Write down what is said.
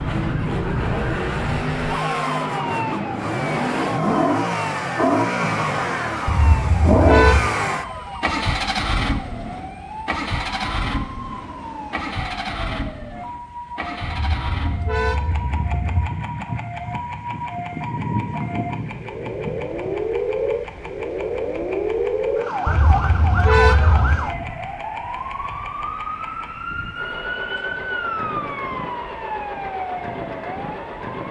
(no speech)